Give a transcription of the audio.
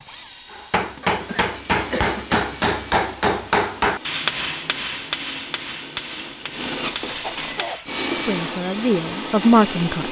Spring for a Reel of Martin Cotton.